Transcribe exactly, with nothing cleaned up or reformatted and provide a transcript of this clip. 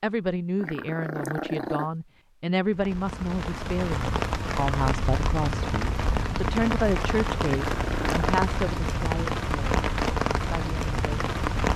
Everybody knew the errand on which he had gone, and everybody must know of his failure. Almhouse by the cross street. But turned by the church gate and passed over the quiet